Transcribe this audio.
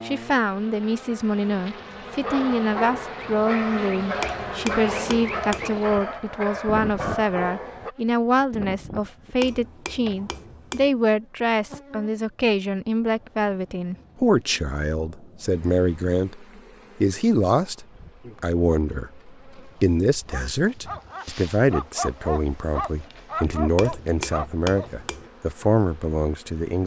She found the Mrs. Molyneux sitting in a vast drawing-room she perceived afterward it was one of several, in a wilderness of faded chintz. They were dressed on this occasion in black velveteen. "Poor child," said Mary Grant. "Is he lost, I wonder, in this desert?" "It's divided," said Toline promptly, "into North and South America. The former belongs to the English